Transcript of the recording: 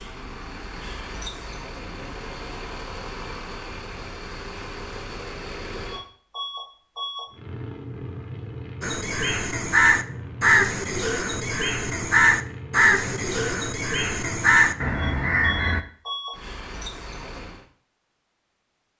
(no speech)